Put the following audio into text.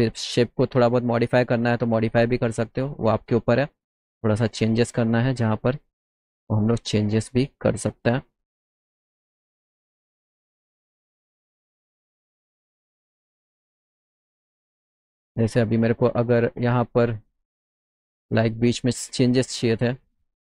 Shape को थोड़ा बहुत मॉडिफाई करना है तो मॉडिफाई भी कर सकते हो, वो आपके ऊपर है। थोड़ा सा चेंजेस करना है जहाँ पर, वो हम लोग चेंजेस भी कर सकते हैं। जैसे अभी मेरे को अगर यहाँ पर लाइक बीच में चेंजेस चाहिए थे